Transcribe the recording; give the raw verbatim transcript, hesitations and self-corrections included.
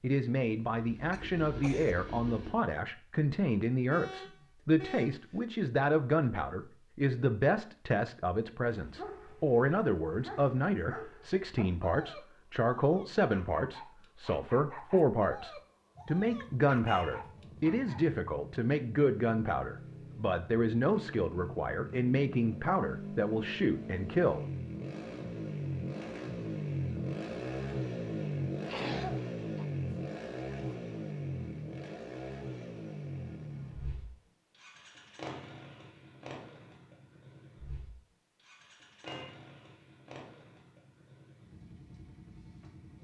It is made by the action of the air on the potash contained in the earths. The taste, which is that of gunpowder, is the best test of its presence, or in other words, of niter, sixteen parts, charcoal, seven parts, sulfur, four parts. To make gunpowder. It is difficult to make good gunpowder, but there is no skill required in making powder that will shoot and kill.